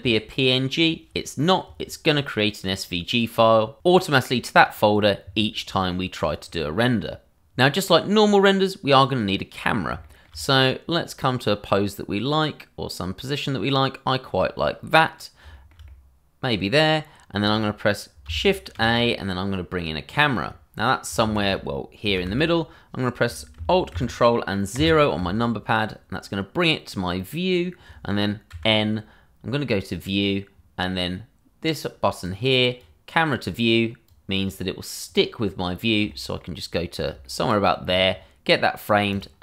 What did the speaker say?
be a PNG. It's not. It's going to create an SVG file automatically to that folder each time we try to do a render. Now, just like normal renders, we are going to need a camera. So let's come to a pose that we like or some position that we like. I quite like that. Maybe there. And then I'm going to press Shift A and then I'm going to bring in a camera. Now that's somewhere, well, here in the middle. I'm going to press Alt, Control and 0 on my number pad. And that's going to bring it to my view. And then N, I'm going to go to view. And then this button here, camera to view, means that it will stick with my view. So I can just go to somewhere about there, get that framed,